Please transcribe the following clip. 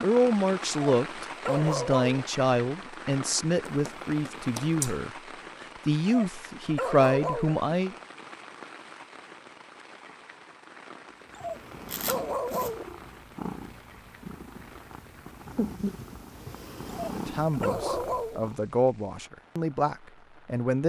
Earl March looked on his dying child, and smit with grief to view her. "The youth," he cried, "whom I Tambos of the gold washer, only black, and when this